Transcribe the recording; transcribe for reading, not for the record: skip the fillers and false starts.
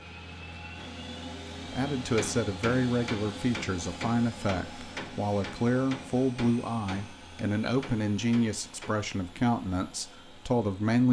added to a set of very regular features a fine effect, while a clear, full blue eye and an open, ingenious expression of countenance told of manly